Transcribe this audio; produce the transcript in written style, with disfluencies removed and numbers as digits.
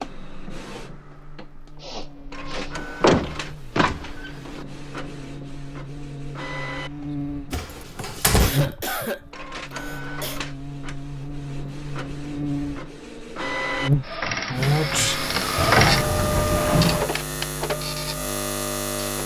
(no speech)